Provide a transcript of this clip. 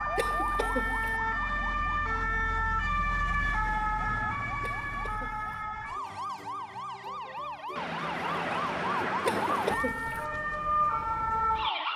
(no speech)